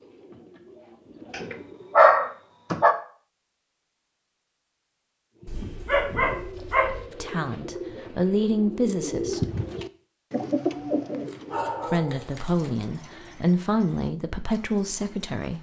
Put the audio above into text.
Talent, a leading physicist, friend of Napoleon, and finally the perpetual secretary